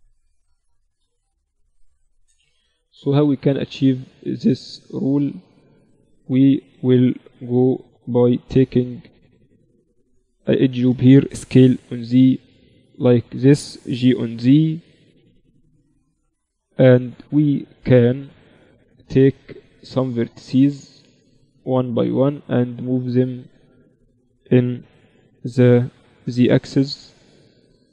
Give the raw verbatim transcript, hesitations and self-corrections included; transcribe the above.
So how we can achieve this rule? We will go by taking a edge loop here, scale on Z like this, G on Z, and we can take some vertices one by one and move them in the Z axis